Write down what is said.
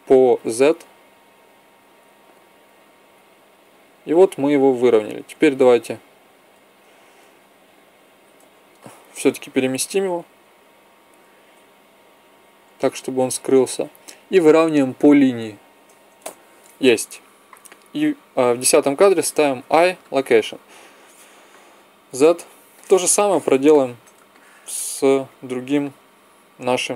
по Z. И вот мы его выровняли. Теперь давайте все-таки переместим его, так, чтобы он скрылся. И выравниваем по линии. Есть. И в 10 кадре ставим I Location. Z. То же самое проделаем с другим нашим